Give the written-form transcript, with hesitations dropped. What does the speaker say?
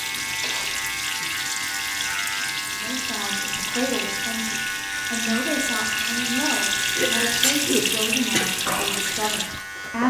Another soft kind of love. Let us make it floating out 87.